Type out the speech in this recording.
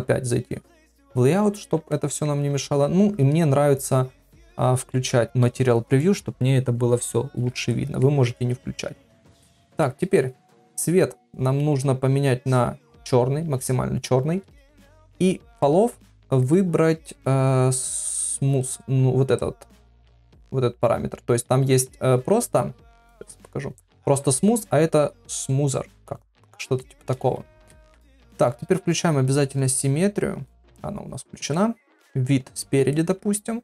опять зайти в layout, чтобы это все нам не мешало. Ну и мне нравится включать материал превью, чтобы мне это было все лучше видно. Вы можете не включать. Так, теперь цвет нам нужно поменять на черный, максимально черный. И полов выбрать смус, ну вот этот параметр. То есть там есть просто, сейчас покажу, просто смус, а это смузер, как что-то типа такого. Так, теперь включаем обязательно симметрию. Она у нас включена. Вид спереди, допустим.